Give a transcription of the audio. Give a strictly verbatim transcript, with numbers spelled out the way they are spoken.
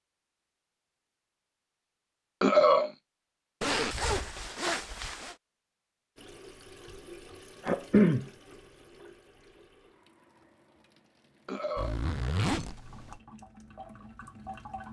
(no speech)